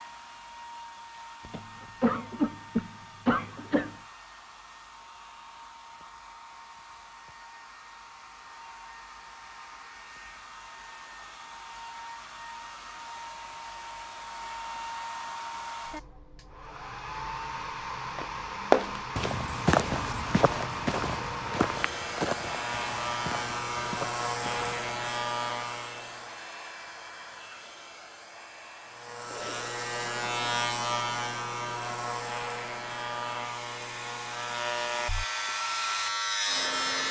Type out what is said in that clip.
(no speech)